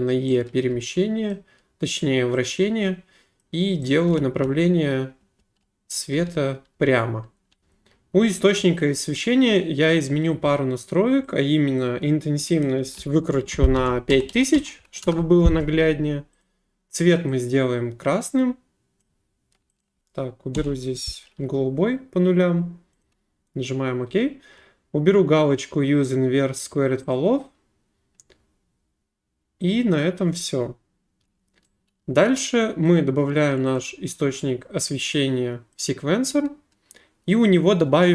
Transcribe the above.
на Е перемещение, точнее вращение, и делаю направление света прямо. У источника освещения я изменю пару настроек, а именно интенсивность выкручу на 5000, чтобы было нагляднее. Цвет мы сделаем красным. Так, уберу здесь голубой по нулям. Нажимаем ОК. Уберу галочку Use Inverse Squared Falloff. И на этом все. Дальше мы добавляем наш источник освещения в секвенсор. И у него добавим